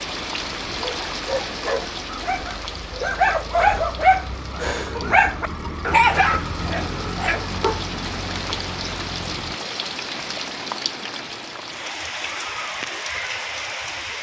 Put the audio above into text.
(no speech)